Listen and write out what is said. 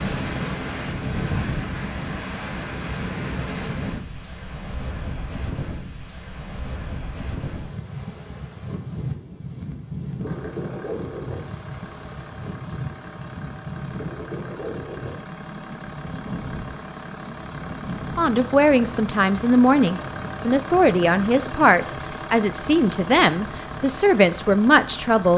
Fond of wearing sometimes in the morning, an authority on his part, as it seemed to them. The servants were much troubled.